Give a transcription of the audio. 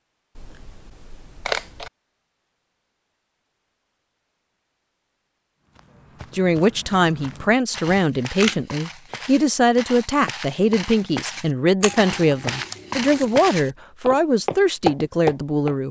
during which time he pranced around impatiently, he decided to attack the hated Pinkies and rid the country of them. "A drink of water, for I was thirsty," declared the Boolooroo.